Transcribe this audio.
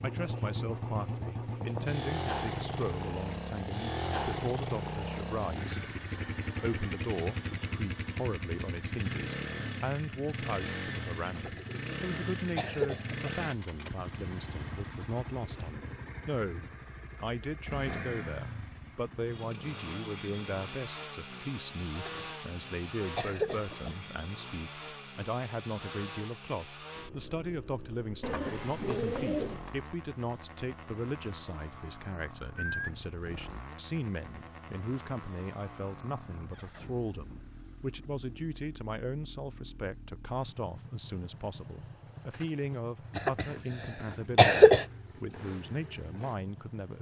I dressed myself quietly, intending to take a stroll along the Tanganyika before the doctor should rise, opened the door, which creaked horribly on its hinges, and walked out to the veranda. There was a good-natured abandon about Livingston which was not lost on me. No, I did try to go there, but the Wajiji were doing their best to fleece me, as they did both Burton and Speke, and I had not a great deal of cloth. The study of Dr. Livingstone would not be complete if we did not take the religious side of his character into consideration. Seen men, in whose company I felt nothing but a thraldom, which it was a duty to my own self-respect to cast off as soon as possible. A feeling of utter incompatibility, with whose nature mine could never